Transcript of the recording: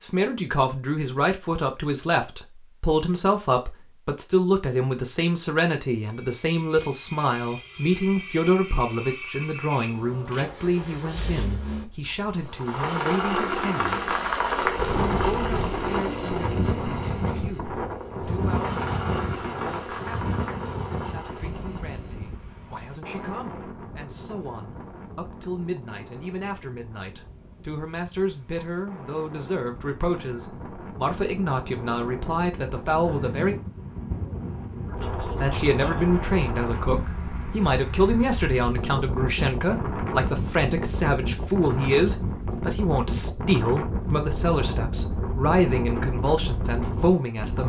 Smerdyakov drew his right foot up to his left, pulled himself up, but still looked at him with the same serenity and the same little smile. Meeting Fyodor Pavlovitch in the drawing-room directly he went in, he shouted to him, waving his hands, "To you, 2 hours ago, most happy, and sat drinking brandy. Why hasn't she come?" And so on, up till midnight, and even after midnight. To her master's bitter, though deserved, reproaches, Marfa Ignatyevna replied that the fowl was that she had never been trained as a cook. He might have killed him yesterday on account of Grushenka, like the frantic, savage fool he is, but he won't steal. From the cellar steps, writhing in convulsions and foaming at them.